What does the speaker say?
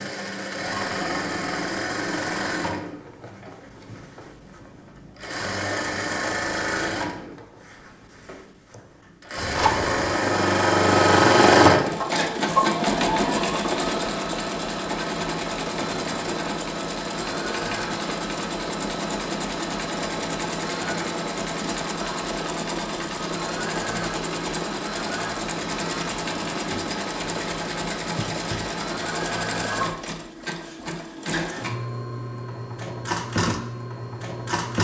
(no speech)